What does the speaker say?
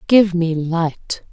Give me light.